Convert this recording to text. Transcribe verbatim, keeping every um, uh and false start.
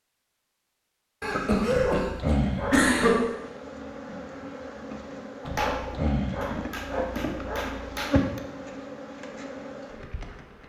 (no speech)